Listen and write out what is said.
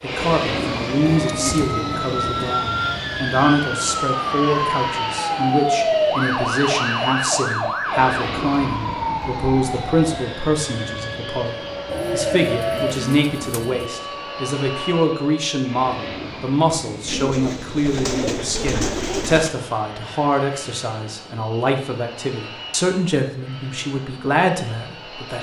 The carpet from the rooms its ceiling covers the ground, and on it are spread 4 couches, in which, in a position half sitting, half reclining, repose the principal personages of the party. His figure, which is naked to the waist, is of a pure Grecian model. The muscles, showing up clearly under the skin, testify to hard exercise and a life of activity. Certain gentlemen whom she would be glad to marry,